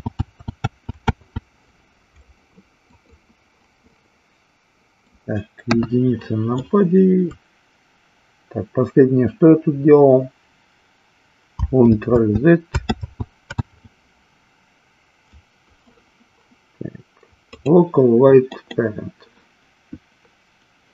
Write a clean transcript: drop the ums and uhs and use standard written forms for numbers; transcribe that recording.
Так, единица нападей. Так, последнее, что я тут делал? Ctrl Z. Так, Local White Parent.